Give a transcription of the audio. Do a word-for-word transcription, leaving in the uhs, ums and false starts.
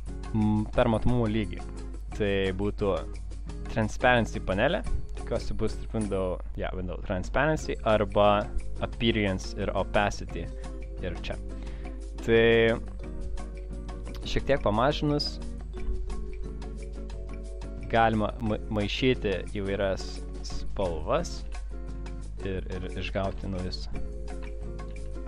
per matomumo lygį. Tai būtų transparency panelė, tikiuosi bus tarp window, yeah, window transparency arba appearance ir opacity ir čia. Tai šiek tiek pamažinus galima ma maišyti įvairias spalvas ir, ir išgauti naujus